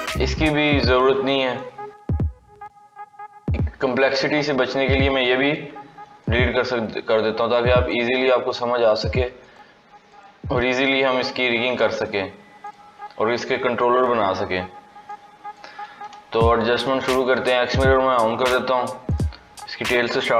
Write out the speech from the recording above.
इसकी भी ज़रूरत नहीं है। कम्प्लेक्सिटी से बचने के लिए मैं ये भी डिलीट कर देता हूँ, ताकि आप इजीली आपको समझ आ सके और इजीली हम इसकी रिगिंग कर सकें और इसके कंट्रोलर बना सकें। तो एडजस्टमेंट शुरू करते हैं। एक्स मिरर मैं ऑन कर देता हूँ, इसकी टेल से स्टार्ट